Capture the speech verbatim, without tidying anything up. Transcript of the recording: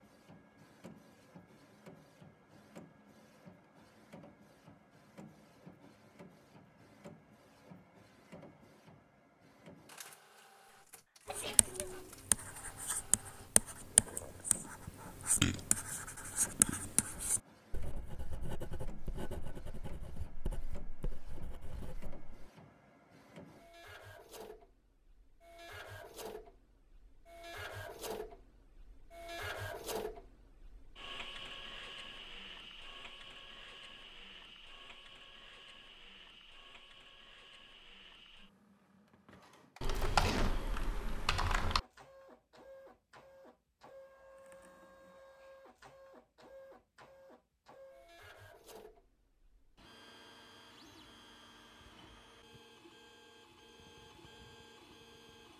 (no speech)